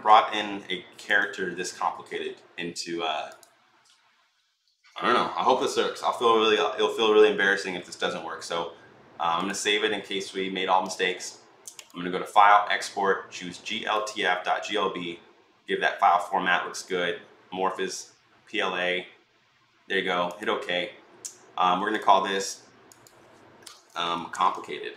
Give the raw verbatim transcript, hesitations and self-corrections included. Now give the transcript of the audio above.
brought in a character this complicated into, uh, I don't know, I hope this works. I'll feel really, it'll feel really embarrassing if this doesn't work. So uh, I'm gonna save it in case we made all mistakes. I'm gonna go to File, Export, choose G L T F dot G L B, give that file format, looks good. Morph is P L A, there you go, hit OK. Um, we're gonna call this um, complicated.